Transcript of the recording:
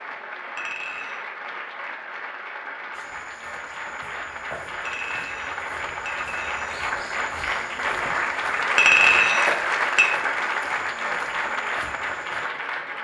(no speech)